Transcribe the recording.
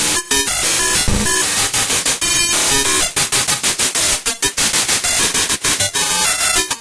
(no speech)